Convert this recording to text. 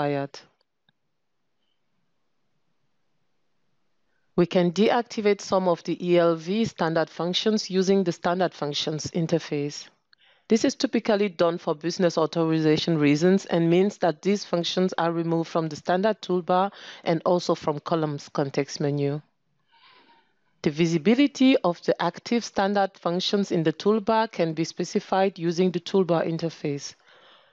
required. We can deactivate some of the ELV standard functions using the standard functions interface. This is typically done for business authorization reasons and means that these functions are removed from the standard toolbar and also from columns context menu. The visibility of the active standard functions in the toolbar can be specified using the toolbar interface.